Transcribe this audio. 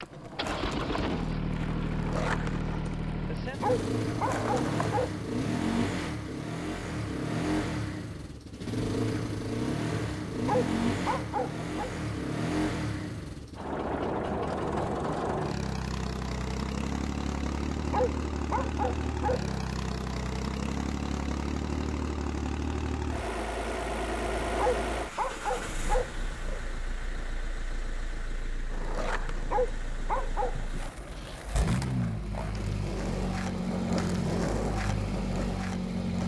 (no speech)